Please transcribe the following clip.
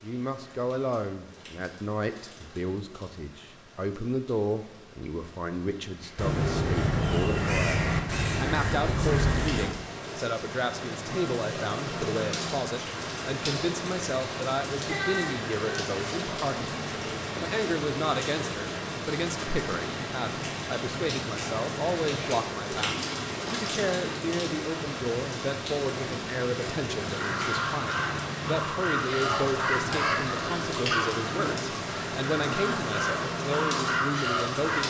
You must go alone at night to Bill's cottage. Open the door and you will find Richard's dog asleep before the fire. I mapped out a course of the meeting, set up a draftsman's table I found put away in a closet, and convinced myself that I was beginning to hear a devoted argument. My anger was not against her, but against Pickering, and I persuaded myself always blocked my path. I took a chair near the open door and bent forward with an air of attention that was disquieting. Leapt hurriedly as though to escape from the consequences of his words, and when I came to myself, there was gloomily invoking